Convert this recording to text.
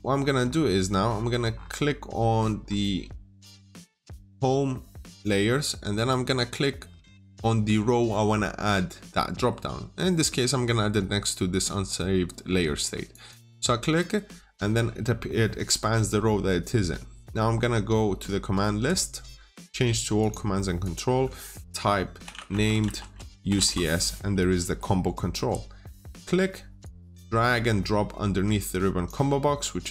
what I'm gonna do is now I'm gonna click on the home layers, and then I'm gonna click on the row I want to add that drop down. In this case, I'm gonna add it next to this unsaved layer state. So I click it, and then it expands the row that it is in. Now I'm gonna go to the command list, change to all commands and control, type named UCS, and there is the combo control. Click, drag and drop underneath the ribbon combo box, which